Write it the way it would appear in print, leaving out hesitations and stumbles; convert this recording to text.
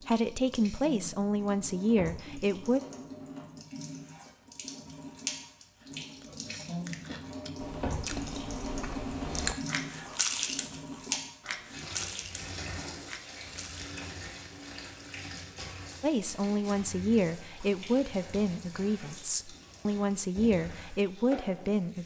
Had it taken place only once a year, it would... have been a grievance. Only once a year, it would have been a